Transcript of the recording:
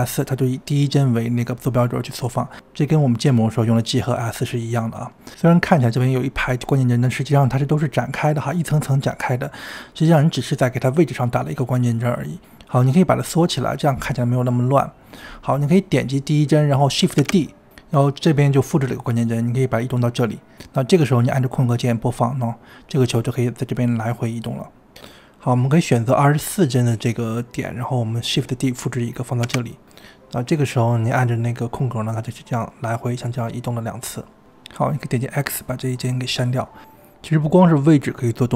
S 它就以第一帧为那个坐标轴去缩放，这跟我们建模时候用的 G 和 S 是一样的啊。虽然看起来这边有一排关键帧，但实际上它都是展开的哈，一层层展开的。实际上你只是在给它位置上打了一个关键帧而已。好，你可以把它缩起来，这样看起来没有那么乱。好，你可以点击第一帧，然后 Shift D， 然后这边就复制了一个关键帧，你可以把它移动到这里。那这个时候你按着空格键播放，那这个球就可以在这边来回移动了。好，我们可以选择24帧的这个点，然后我们 Shift D 复制一个放到这里。这个时候你按着那个空格呢，它就是这样来回像这样移动了2次。好，你可以点击 X 把这一帧给删掉。其实不光是位置可以做动。